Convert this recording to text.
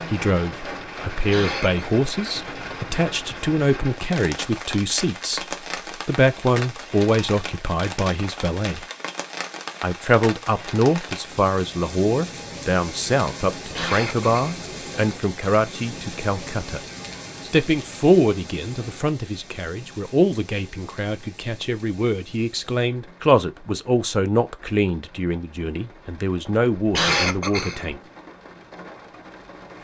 He drove a pair of bay horses attached to an open carriage with 2 seats, the back one always occupied by his valet. I travelled up north as far as Lahore, down south up to Tranquebar, and from Karachi to Calcutta. Stepping forward again to the front of his carriage, where all the gaping crowd could catch every word, he exclaimed, "Closet was also not cleaned during the journey, and there was no water in the water tank."